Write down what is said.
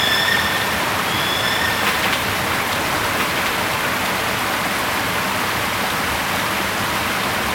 (no speech)